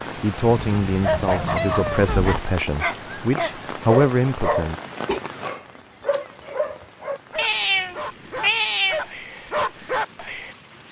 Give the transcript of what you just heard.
retorting the insults of his oppressor with passion, which, however impotent,